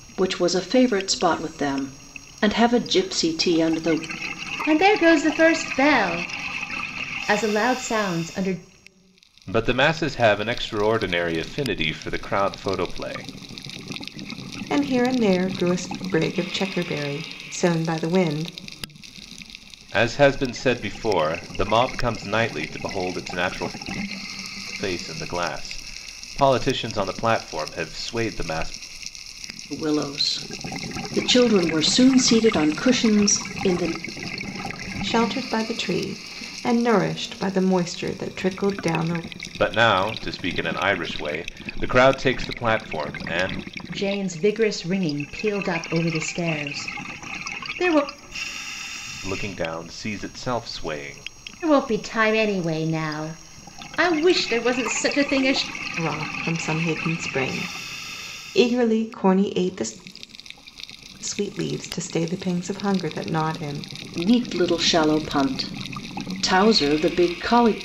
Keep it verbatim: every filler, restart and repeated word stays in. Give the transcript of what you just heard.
which was a favorite spot with them, and have a gypsy tea under the... And there goes the first bell, as a loud sounds under... But the masses have an extraordinary affinity for the crowd photoplay. And here and there grew a sprig of checkerberry, sown by the wind. As has been said before, the mob comes nightly to behold its natural face in the glass. Politicians on the platform have swayed the mass. Willows. The children were soon seated on cushions in the... sheltered by the tree, and nourished by the moisture that trickled down the... But now, to speak in an Irish way, the crowd takes the platform, and... Jane's vigorous ringing pealed up over the stairs. There will... Looking down, sees itself swaying. There won't be time anyway now. I wish there wasn't such a thing as... rock from some hidden spring. Eagerly, Corny ate the sweet leaves to stay the pangs of hunger that gnawed him. Neat little shallow punt. Towser, the big collie...